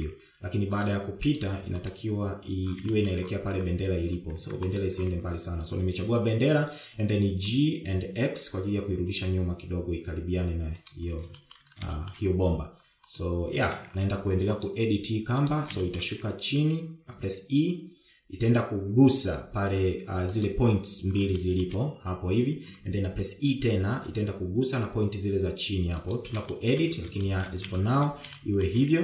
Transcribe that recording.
Lakini baada ya kupita inatakiwa iwe inaelekea pale bendera ilipo. So bendera isiende mbali sana. So nimechagua bendera and then G and X kwa ajili ya kuirudisha nyuma kidogo ikaribiane na hiyo bomba. So naenda kuendelea kuedit kamba. So itashuka chini, press E, itaenda kugusa pale zile points mbili zilipo hapo hivi, and then press E tena, itaenda kugusa na point zile za chini hapo. Tuna kuedit, lakini as for now iwe hivyo.